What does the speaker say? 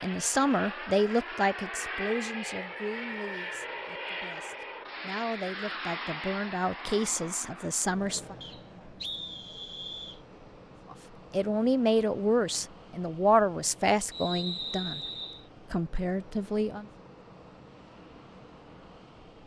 In the summer, they looked like explosions of green leaves at the best. Now they look like the burned-out cases of the summer's fire. It only made it worse, and the water was fast going down. Comparatively